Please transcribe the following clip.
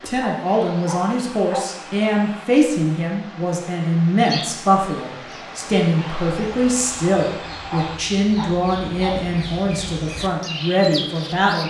Lieutenant Alden was on his horse, and facing him was an immense buffalo, standing perfectly still, with chin drawn in and horns to the front, ready for battle.